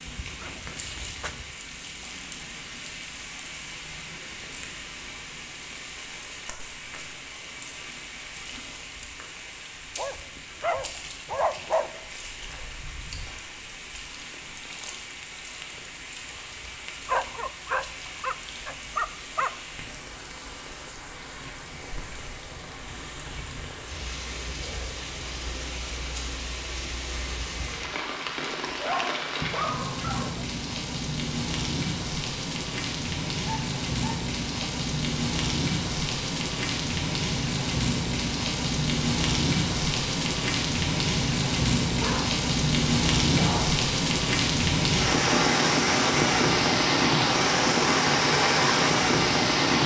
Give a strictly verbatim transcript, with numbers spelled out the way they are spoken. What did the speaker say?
(no speech)